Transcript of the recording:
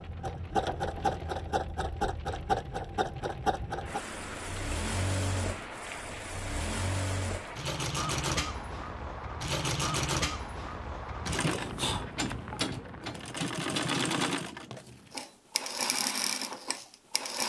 (no speech)